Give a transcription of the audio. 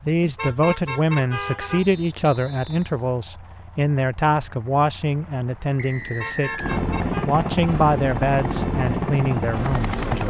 These devoted women succeeded each other at intervals in their task of washing and attending to the sick, watching by their beds and cleaning their rooms.